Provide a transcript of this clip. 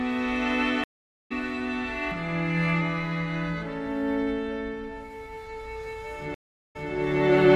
(no speech)